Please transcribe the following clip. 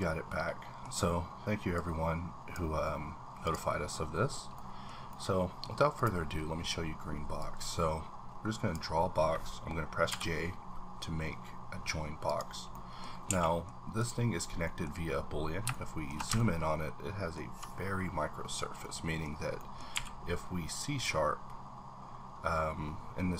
got it back. So thank you everyone who notified us of this. So without further ado, let me show you Greenbox. So we're just going to draw a box. I'm going to press J to make a join box. Now this thing is connected via Boolean. If we zoom in on it, it has a very micro surface, meaning that if we C# in the